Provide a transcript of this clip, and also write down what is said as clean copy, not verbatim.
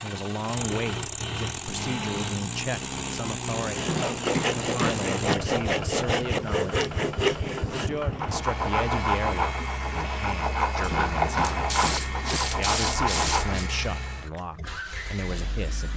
It was a long wait as if the procedure were being checked with some authority. Then finally he received a surly acknowledgment. "Monsieur," he struck the edge of the airlock with a hand, jerking the inside. The outer sealing slammed shut and locked, and there was a hiss of